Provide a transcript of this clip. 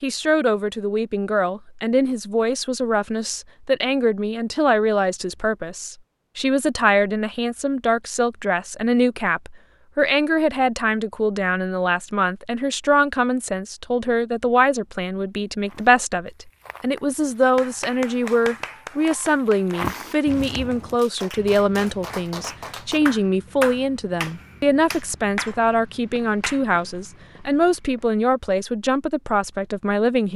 He strode over to the weeping girl, and in his voice was a roughness that angered me until I realized his purpose. She was attired in a handsome dark silk dress and a new cap. Her anger had had time to cool down in the last month, and her strong common sense told her that the wiser plan would be to make the best of it. And it was as though this energy were reassembling me, fitting me even closer to the elemental things, changing me fully into them. Enough expense without our keeping on 2 houses, and most people in your place would jump at the prospect of my living here.